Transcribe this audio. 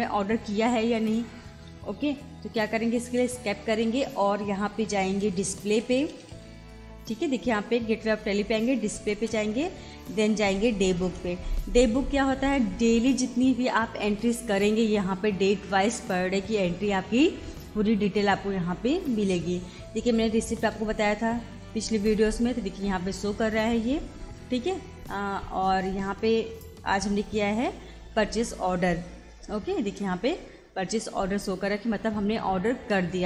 Order किया है या नहीं। ओके, तो क्या करेंगे, इसके लिए स्कैप करेंगे और यहाँ पे जाएंगे डिस्प्ले पे। ठीक है, देखिए यहाँ पे गेटवे ऑफ टैली पे आएंगे, डिस्प्ले पे जाएंगे, देन जाएंगे डे बुक पे। डे बुक क्या होता है, डेली जितनी भी आप एंट्रीज करेंगे यहाँ पे डेट वाइज पर डे की एंट्री आपकी पूरी डिटेल आपको यहाँ पे मिलेगी। देखिए मैंने रिसिप्ट आपको बताया था पिछले वीडियोस में, तो देखिए यहाँ पे शो कर रहा है ये। ठीक है, और यहाँ पे आज हमने किया है परचेस ऑर्डर। ओके, देखिए यहाँ पे परचेस ऑर्डर शो कर रहा है कि मतलब हमने ऑर्डर कर दिया।